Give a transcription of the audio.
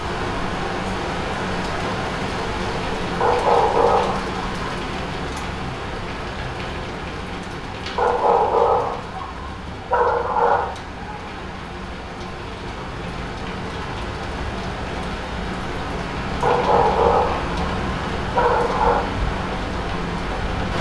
(no speech)